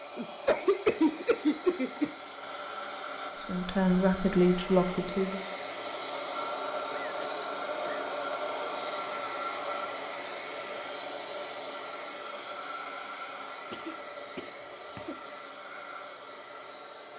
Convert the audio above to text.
And turn rapidly to lock the tube.